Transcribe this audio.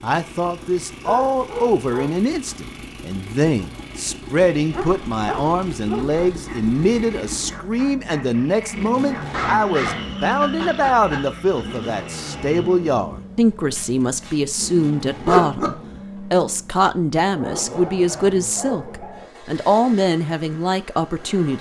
I thought this all over in an instant, and then, spreading, put my arms and legs, emitted a scream, and the next moment, I was bounding about in the filth of that stable yard. Syncrecy must be assumed at bottom, else cotton damask would be as good as silk, and all men having like opportunity